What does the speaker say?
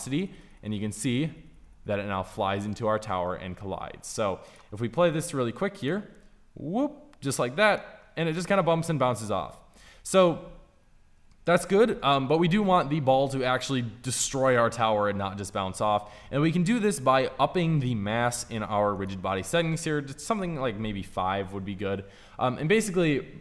and you can see that it now flies into our tower and collides. So if we play this really quick here, whoop, just like that, and it just kind of bumps and bounces off. So that's good, but we do want the ball to actually destroy our tower and not just bounce off. And we can do this by upping the mass in our rigid body settings here. Something like maybe 5 would be good. And basically,